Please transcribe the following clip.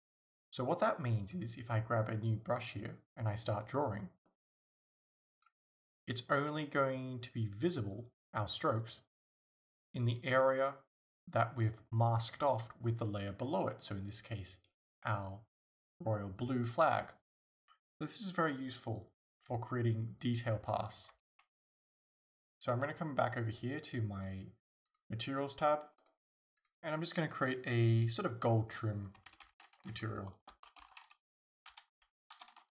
So what that means is if I grab a new brush here and I start drawing, it's only going to be visible, our strokes, in the area that we've masked off with the layer below it. So in this case, our royal blue flag. This is very useful for creating detail paths. So I'm going to come back over here to my materials tab, and I'm just going to create a sort of gold trim material.